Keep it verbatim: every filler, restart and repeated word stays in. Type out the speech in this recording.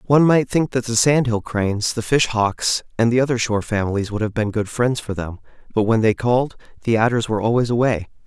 One might think that the sandhill cranes, the fishhawks, and the other shore families would have been good friends for them, but when they called, the adders were always away.